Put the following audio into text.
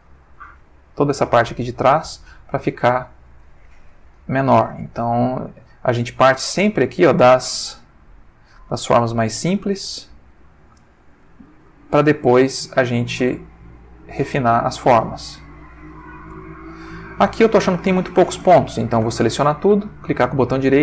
toda essa parte aqui de trás para ficar menor. Então a gente parte sempre aqui, ó, das formas mais simples, para depois a gente refinar as formas. Aqui eu estou achando que tem muito poucos pontos, então vou selecionar tudo, clicar com o botão direito